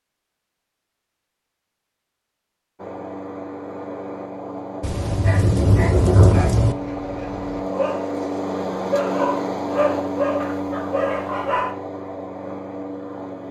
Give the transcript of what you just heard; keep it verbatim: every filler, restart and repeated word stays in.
(no speech)